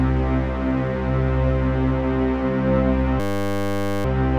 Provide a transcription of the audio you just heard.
(no speech)